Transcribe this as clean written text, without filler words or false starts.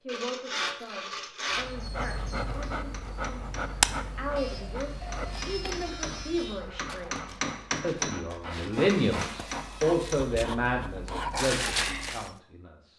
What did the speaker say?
Okay, what the fuck? Even the receiver is strange. It's long. Millennials. Also their madness, pleasure, countiness.